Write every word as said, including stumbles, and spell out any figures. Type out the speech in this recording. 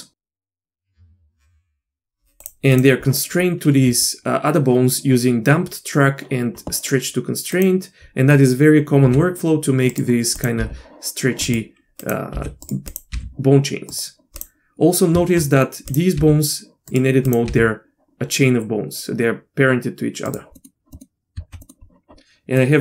And they are constrained to these uh, other bones using dumped track and stretch to constraint. And that is very common workflow to make these kind of stretchy uh, bone chains. Also notice that these bones in edit mode, they're a chain of bones. So they're parented to each other. And I have